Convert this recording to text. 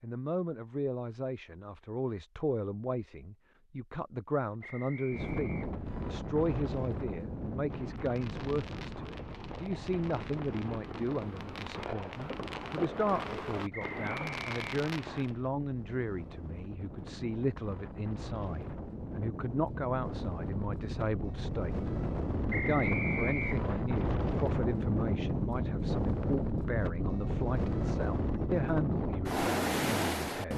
In the moment of realization, after all his toil and waiting, you cut the ground from under his feet, destroy his idea, and make his gains worthless to him. Do you see nothing that he might do under the disappointment? It was dark before we got down, and the journey seemed long and dreary to me, who could see little of it inside, and who could not go outside in my disabled state. Again, for anything I knew, the proffered information might have some important bearing on the flight itself. Dear Handel, he returned, shaking his head.